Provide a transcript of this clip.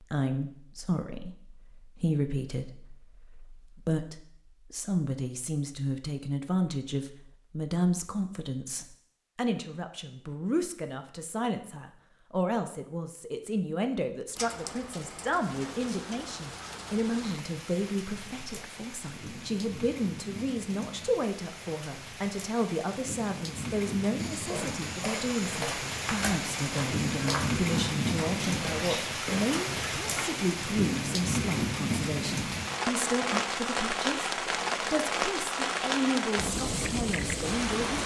"I'm sorry," he repeated. "But somebody seems to have taken advantage of Madame's confidence." An interruption brusque enough to silence her, or else it was its innuendo that struck the princess dumb with indignation. In a moment of vaguely prophetic foresight, she had bidden Therese not to wait up for her, and to tell the other servants there was no necessity for their doing so. Perhaps they got the permission to offer her what may possibly prove some slight consolation. "You still up for the pictures? Does Chris, the amiable Scots tailor, still enjoy his